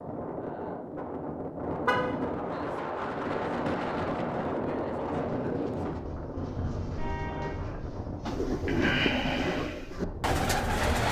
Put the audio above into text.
(no speech)